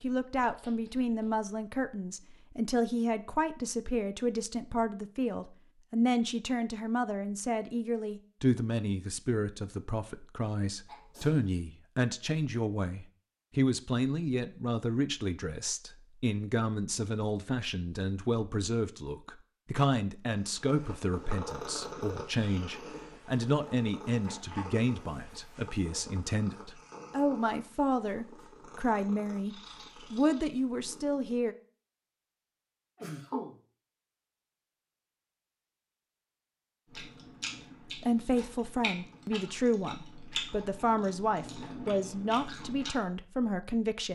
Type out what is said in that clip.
He looked out from between the muslin curtains until he had quite disappeared to a distant part of the field, and then she turned to her mother and said eagerly, "To the many the spirit of the prophet cries, 'Turn ye, and change your way.'" He was plainly yet rather richly dressed, in garments of an old-fashioned and well-preserved look. The kind and scope of the repentance, or change, and not any end to be gained by it, appears intended. "Oh, my father," cried Mary, "would that you were still here." And faithful friend be the true one, but the farmer's wife was not to be turned from her conviction.